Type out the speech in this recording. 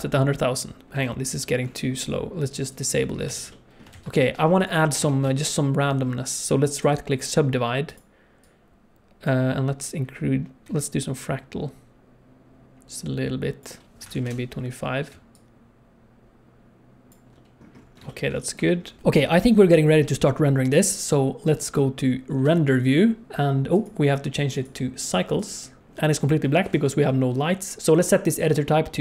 At 100,000. Hang on, this is getting too slow. Let's just disable this. Okay, I want to add some just some randomness. So let's right click subdivide. And let's do some fractal. Just a little bit. Let's do maybe 25. Okay, that's good. Okay, I think we're getting ready to start rendering this. So let's go to render view, and oh, we have to change it to cycles, and it's completely black because we have no lights. So let's set this editor type to